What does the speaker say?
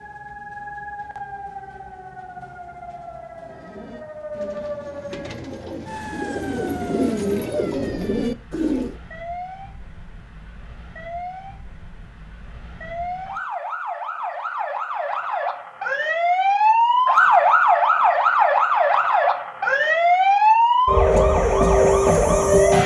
(no speech)